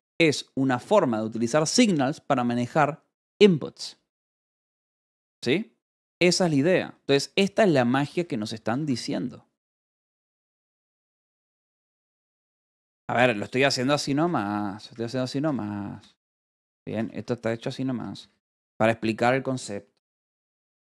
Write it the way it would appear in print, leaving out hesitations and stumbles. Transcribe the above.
es una forma de utilizar signals para manejar inputs. ¿Sí? Esa es la idea. Entonces, esta es la magia que nos están diciendo. A ver, lo estoy haciendo así nomás. Bien, esto está hecho así nomás. Para explicar el concepto.